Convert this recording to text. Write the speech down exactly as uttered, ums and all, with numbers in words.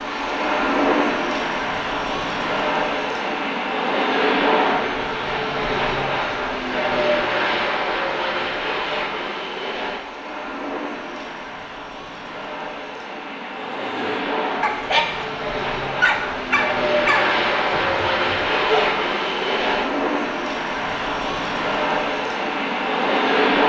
(no speech)